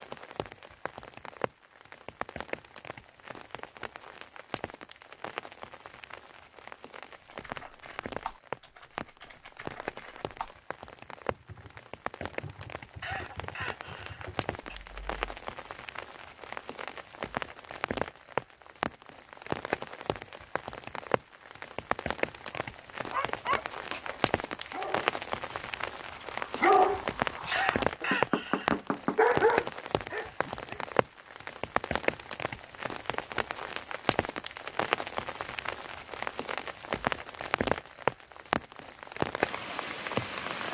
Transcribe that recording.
(no speech)